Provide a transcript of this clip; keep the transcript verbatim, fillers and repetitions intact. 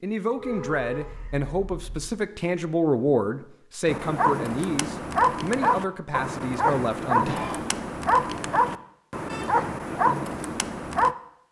In evoking dread and hope of specific tangible reward, say comfort and ease, many other capacities are left untapped.